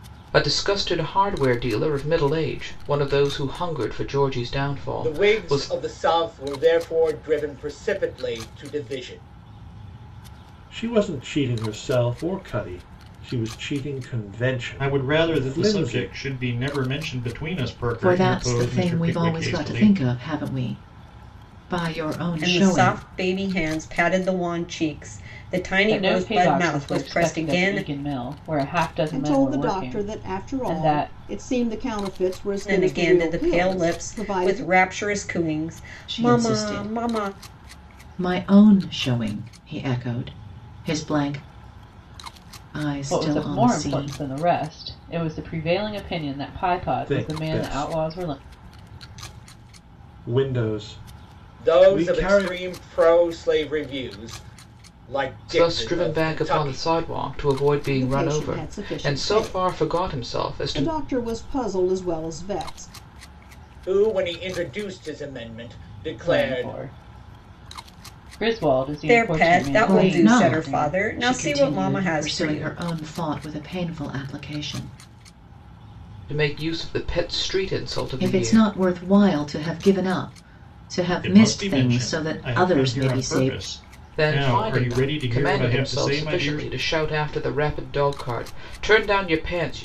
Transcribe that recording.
A disgusted hardware dealer of middle age, one of those who hungered for Georgie's downfall. The Whigs of the South were therefore driven precipitately to division. She wasn't cheating herself or Cuddy. She was cheating convention. I would rather that the subject should be never mentioned between us, Parker. For that's the thing we've always got to think of, haven't we? By your own showing. And the soft baby hands patted the wan cheeks. The tiny rosebud mouth was pressed again. Beacon Mill, where a half-dozen men were working, and told the doctor that after all, it seemed the counterfeits were as good as the real pills. And again did the pale lips with rapturous cooings. Mama, Mama. My own showing, he echoed, his blank eyes still on the scene. What was of more importance than the rest, it was the prevailing opinion that Pye Pod was the man the outlaws were looking for. Windows. Those of extreme pro-slavery views, like thus driven back upon the sidewalk to avoid being run over, and so far forgot himself as to... The doctor was puzzled as well as vexed. Who, when he introduced his amendment, declared... Griswold is the there, Pet, that will do, said her father. Now see what Mama has pursuing her own thought with a painful application. To make use of the pet street insult of the year. If it's not worthwhile to have given up, to have missed things so that others may be saved... Then, finding them, commanded himself sufficiently to shout after the rapid dog cart, "Turn down your pants,